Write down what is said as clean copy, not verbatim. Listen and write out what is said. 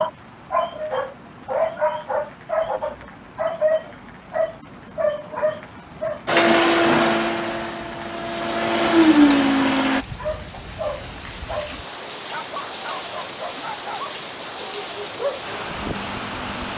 (no speech)